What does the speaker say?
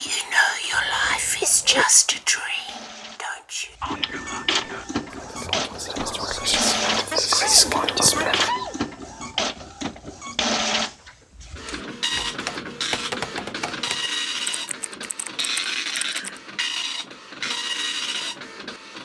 You know your life is just a dream, don't you?